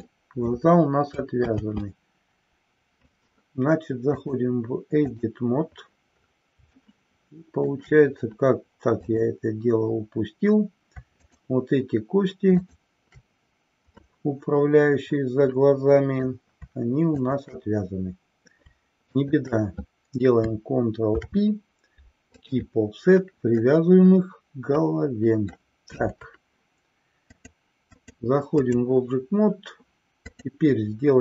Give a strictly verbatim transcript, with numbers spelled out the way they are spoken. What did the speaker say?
Глаза у нас отвязаны. Значит, заходим в Edit Mode. Получается, как так я это дело упустил. Вот эти кости, управляющие за глазами, они у нас отвязаны. Не беда. Делаем контрол-P. Keep Offset. Привязываем их к голове. Так. Заходим в Object Mode. Теперь сделаем